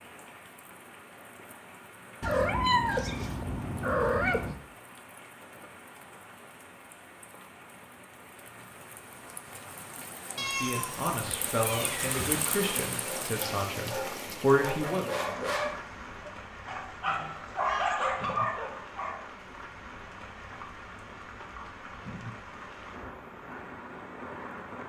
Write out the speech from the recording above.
"Be an honest fellow and a good Christian," said Sancho, "for if he wasn't..."